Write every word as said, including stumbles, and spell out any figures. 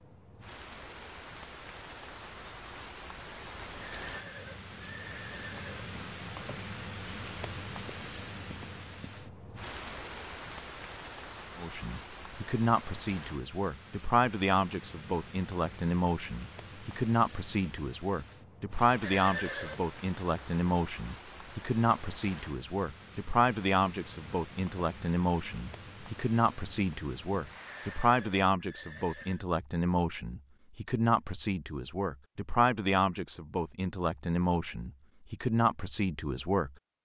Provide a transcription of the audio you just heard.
He could not proceed to his work, deprived of the objects of both intellect and emotion. He could not proceed to his work, deprived of the objects of both intellect and emotion. He could not proceed to his work, deprived of the objects of both intellect and emotion. He could not proceed to his work, deprived of the objects of both intellect and emotion. He could not proceed to his work, deprived of the objects of both intellect and emotion. He could not proceed to his work,